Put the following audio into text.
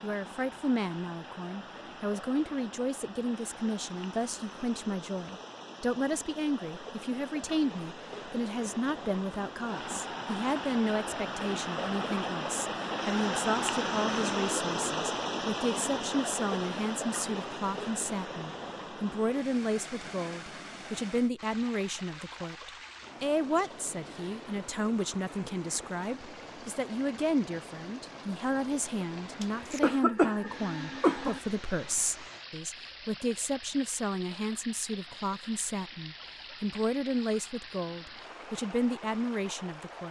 You are a frightful man, Malicorn. I was going to rejoice at getting this commission, and thus you quench my joy. Don't let us be angry. If you have retained me, then it has not been without cause. He had then no expectation of anything else, having exhausted all his resources, with the exception of selling a handsome suit of cloth and satin, embroidered and laced with gold, which had been the admiration of the court. "Eh, what?" said he, in a tone which nothing can describe. "Is that you again, dear friend?" And he held out his hand, not for the hand of Malicorn, but for the purse, with the exception of selling a handsome suit of cloth and satin, embroidered and laced with gold, which had been the admiration of the court.